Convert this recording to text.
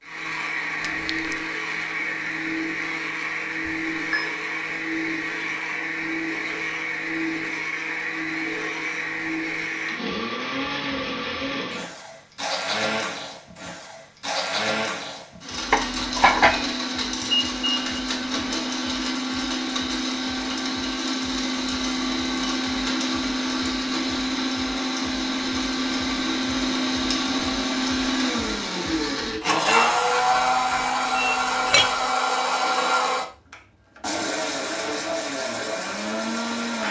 (no speech)